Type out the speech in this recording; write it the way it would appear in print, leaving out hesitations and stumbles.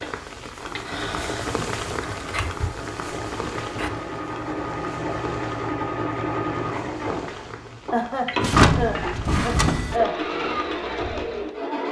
(no speech)